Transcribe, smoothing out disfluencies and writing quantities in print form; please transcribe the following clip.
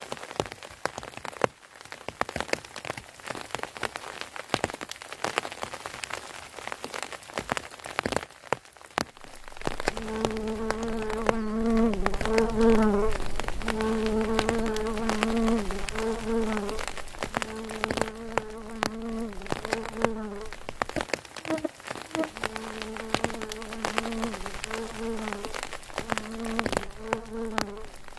(no speech)